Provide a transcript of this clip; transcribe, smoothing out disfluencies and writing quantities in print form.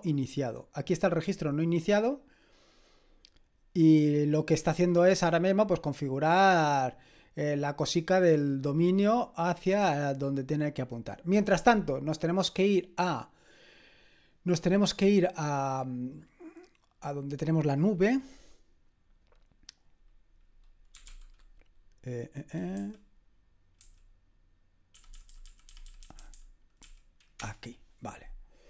iniciado. Aquí está el registro no iniciado y lo que está haciendo es ahora mismo pues configurar la cosica del dominio hacia donde tiene que apuntar. Mientras tanto, nos tenemos que ir a donde tenemos la nube. Aquí, vale.